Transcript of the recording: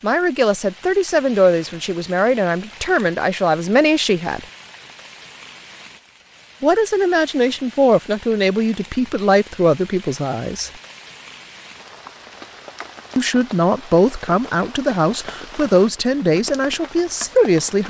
Myra Gillis had 37 doilies when she was married, and I'm determined I shall have as many as she had. What is an imagination for, if not to enable you to peep at life through other people's eyes? You should not both come out to the house for those 10 days, and I shall feel seriously